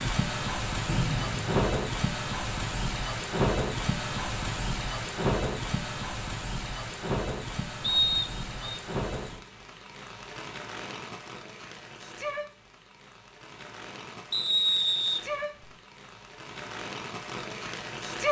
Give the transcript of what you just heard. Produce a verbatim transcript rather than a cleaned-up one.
(no speech)